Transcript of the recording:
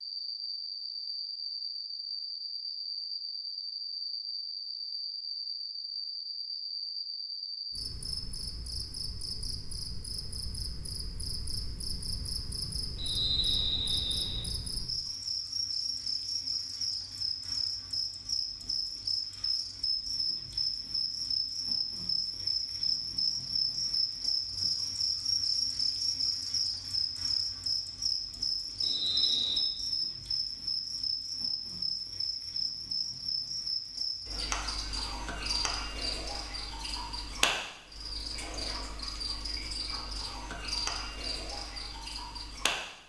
(no speech)